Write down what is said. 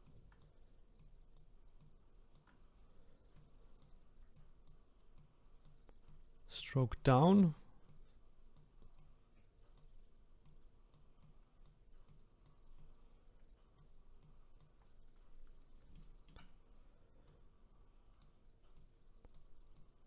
Stroke down.